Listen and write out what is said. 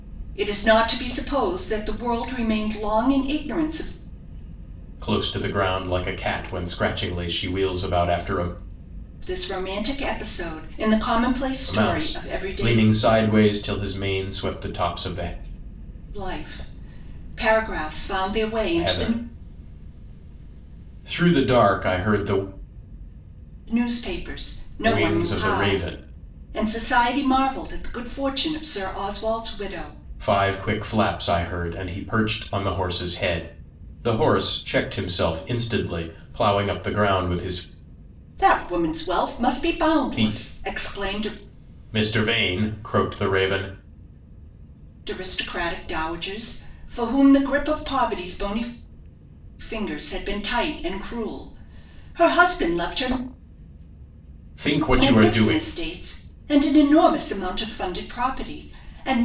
It is not to be supposed that the world remained long in ignorance of... Close to the ground like a cat when scratchingly she wheels about after this romantic episode in the commonplace story of everyday... leaning sideways till his mane swept the tops of the... life. Paragraphs found their way into the... Through the dark I heard the... newspapers. No wings of the raven. And society marveled at the good fortune of Sir Oswald's widow. 5 quick flaps I heard, and he perched on the horse's head. The horse checked himself instantly, plowing up the ground with his... That woman's wealth must be boundless, exclaimed... Mr. Vane, croaked the raven. Aristocratic dowagers, for whom the grip of poverty's bony fingers had been tight and cruel. Her husband left her... Think what you are doing. Estates and an enormous amount of funded property.